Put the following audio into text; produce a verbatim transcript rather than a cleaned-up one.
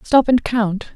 Stop and count.